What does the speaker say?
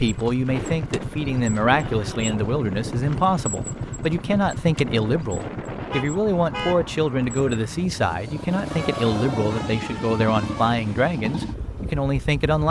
people, you may think that feeding them miraculously in the wilderness is impossible, but you cannot think it illiberal. If you really want poor children to go to the seaside, you cannot think it illiberal that they should go there on flying dragons. You can only think it unlikely.